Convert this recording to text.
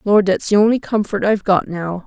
Lord, that's the only comfort I've got now.